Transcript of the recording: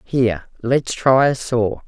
Here, let's try a saw.